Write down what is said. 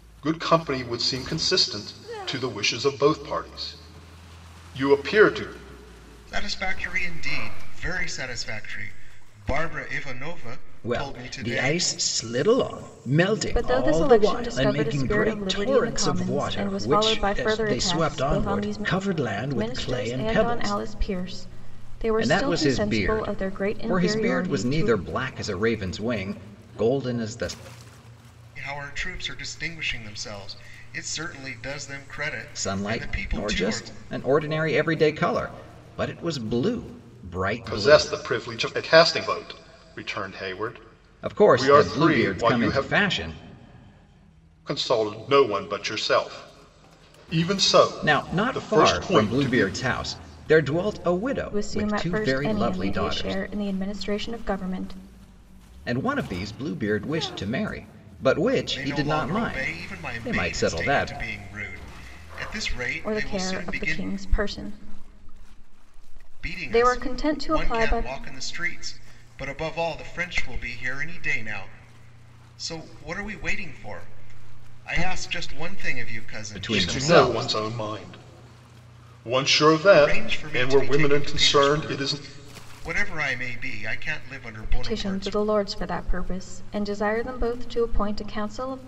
Good company would seem consistent to the wishes of both parties. You appear to... Satisfactory indeed. Very satisfactory. Barbara Ivanova told me today... the ice slid along, melting all the while and making great torrents of water, which, as they swept onward, covered land with clay and pebbles. And that was his beard, for his beard was neither black as a raven's wing, golden as the... How our troops are distinguishing themselves. It certainly does them credit. Sunlight, nor just an ordinary everyday color, but it was blue, bright blue. Possess the privilege of a casting vote, returned Hayward. Of course, as Bluebeards come into fashion. Consulted no one but yourself. Even so, now, not far from Bluebeard's house, there dwelt a widow with two very lovely daughters. Share in the administration of government. And one of these Bluebeard wished to marry, but which he did not mind. They might settle that. At this rate, or the care of the king's person. They were content to apply by... walk in the streets, but above all, the French will be here any day now. So what are we waiting for? I ask just one thing of you, cousin. Between to know one's own mind. Once sure of that, and where women are concerned, it isn't... Whatever I may be, I can't live under Bonaparte. Petition to the lords for that purpose, and desire them both to appoint a council of